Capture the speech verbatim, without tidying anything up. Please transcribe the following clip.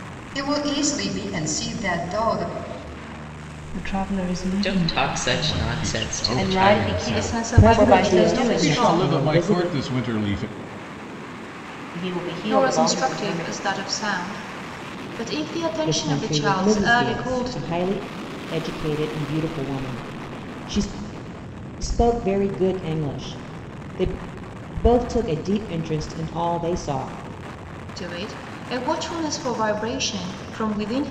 You will easily be and see that though the The traveler is moving. Don't talk such nonsense to the traveler. I'll live at my court this winter, Leaf. Nora's instructive is that of sound. But if the attention of the child is early called to a highly educated and beautiful woman. She spoke very good English. They both took a deep interest in all they saw. To it, a watchfulness for vibration from within